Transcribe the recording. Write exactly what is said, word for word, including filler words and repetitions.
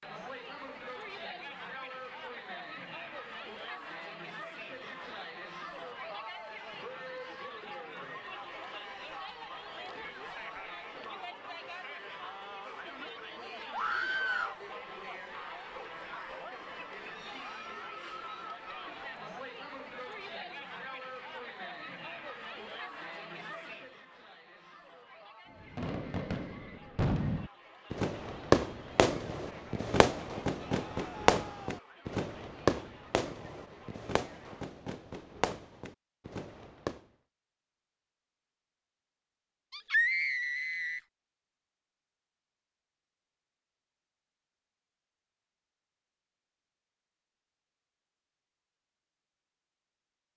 Plate number thirteen, Tyler Freeman. And second tonight is number five, Fred Hilliard. Plate number thirteen, Tyler Freeman. And second tonight is